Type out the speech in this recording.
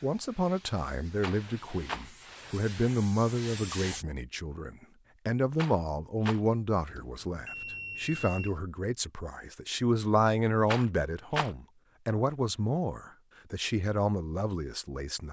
Once upon a time there lived a queen who had been the mother of a great many children, and of them all only one daughter was left. She found to her great surprise that she was lying in her own bed at home, and what was more, that she had on the loveliest lace